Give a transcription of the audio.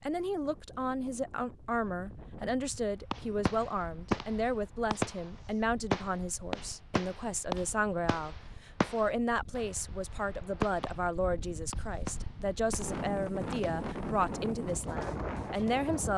And then he looked on his armor, and understood he was well armed, and therewith blessed him, and mounted upon his horse, in the quest of the Sangreal. For in that place was part of the blood of our Lord Jesus Christ, that Joseph of Arimathea brought into this land, and there himself